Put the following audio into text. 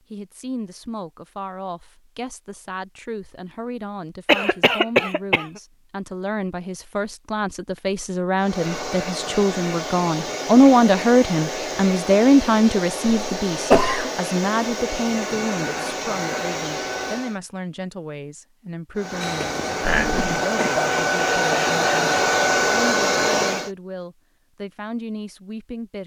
He had seen the smoke afar off, guessed the sad truth, and hurried on to find his home in ruins, and to learn by his first glance at the faces around him that his children were gone. Onawandah heard him, and was there in time to receive the beast, as mad with the pain of the wound it sprung at Ridley. Then they must learn gentle ways, and improve their manners. Goodwill, they found Eunice weeping bitterly.